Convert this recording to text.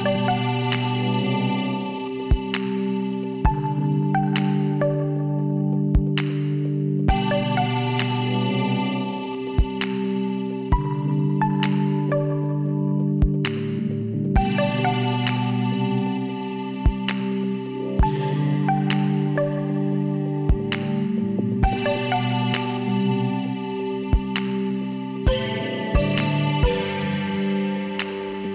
(no speech)